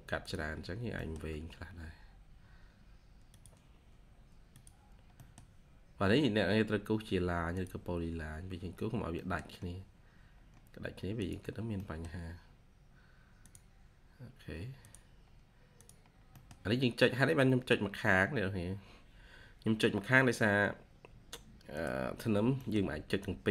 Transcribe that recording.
cắt tràn chẳng như ảnh về là này và đấy nè tôi câu chỉ là như cái poly là vì những cứu không ở việc đặt này cái đặt này vì cái tấm miền bằng hà ok ở đây những chạy hai đấy ban nhâm chạy mặt khác nữa thì nhâm chạy mặt khác đây xa thân nấm dương lại chạy